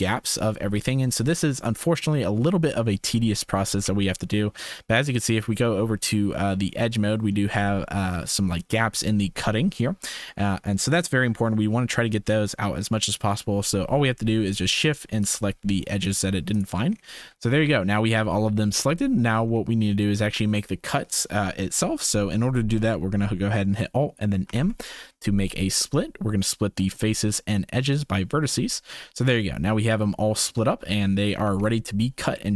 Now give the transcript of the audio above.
gaps of everything. And so this is unfortunately a little bit of a tedious process that we have to do. But as you can see, if we go over to the edge mode, we do have some like gaps in the cutting here. And so that's very important. We want to try to get those out as much as possible. So all we have to do is just shift and select the edges that it didn't find. So there you go. Now we have all of them selected. Now what we need to do is actually make the cuts itself. So in order to do that, we're going to go ahead and hit Alt and then M to make a split. We're going to split the faces and edges by vertices. So there you go. Now we have them all split up and they are ready to be cut and